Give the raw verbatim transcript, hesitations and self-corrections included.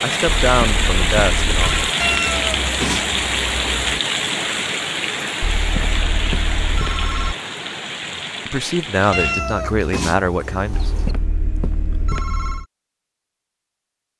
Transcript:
I stepped down from the desk and all. I perceived now that it did not greatly matter what kind of